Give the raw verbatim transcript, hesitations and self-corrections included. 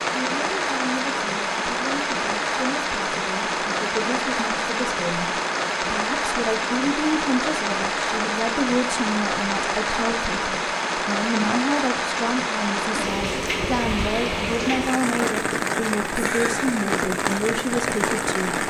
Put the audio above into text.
What I truly being conscious of it, she would write the word China on that I-cloud paper, knowing the man held out a strong hand as he said, "Damn well, I hope my darling Ada, for your perverse and murder, and where she was taken to."